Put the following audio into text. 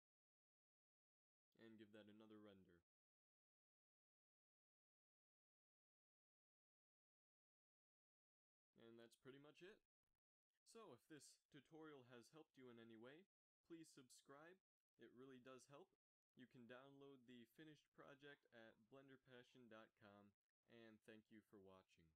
And give that another render. And that's pretty much it. So if this tutorial has helped you in any way, please subscribe. It really does help. You can download the finished project at blenderpassion.com, and thank you for watching.